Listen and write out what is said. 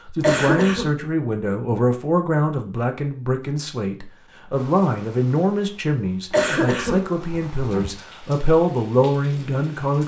through the blinding surgery window, over a foreground of blackened brick and slate, a line of enormous chimneys, like cyclopean pillars, upheld the lowering gun-colored